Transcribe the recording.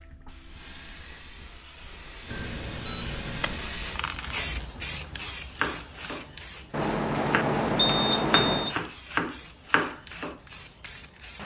(no speech)